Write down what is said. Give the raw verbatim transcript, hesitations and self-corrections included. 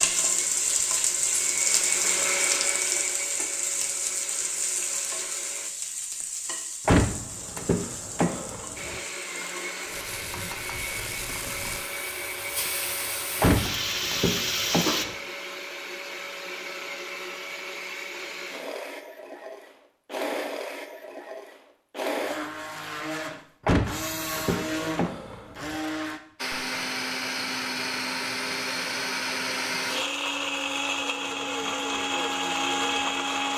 (no speech)